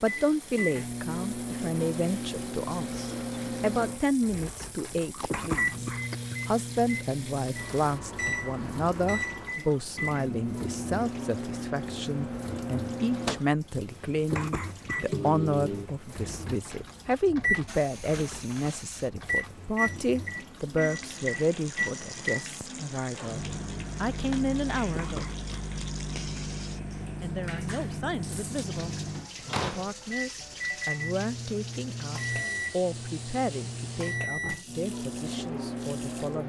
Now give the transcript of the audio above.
But don't be late, Carl, if I may venture to ask. About 10 minutes to 8, please. Husband and wife glanced at one another, both smiling with self-satisfaction and each mentally claiming the honor of this visit. Having prepared everything necessary for the party, the Burkes were ready for their guests' arrival. I came in an hour ago, and there are no signs of it visible. Our partners and were taking up or preparing to take up their positions for the following